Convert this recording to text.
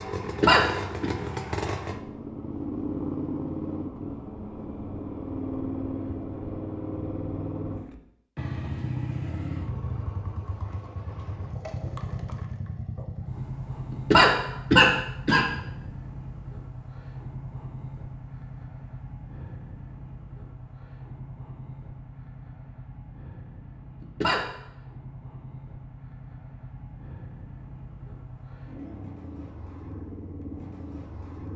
(no speech)